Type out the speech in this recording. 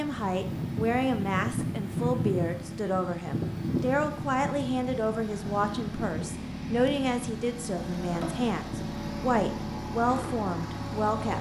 height, wearing a mask and full beard, stood over him. Daryl quietly handed over his watch and purse, noting as he did so the man's hands, white, well-formed, well-kept.